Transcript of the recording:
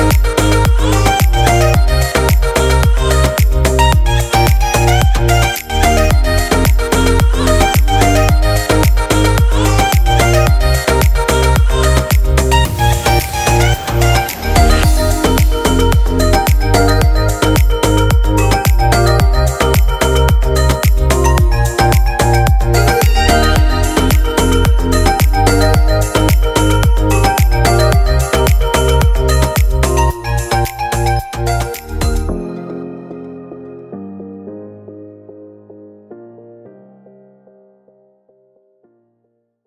(no speech)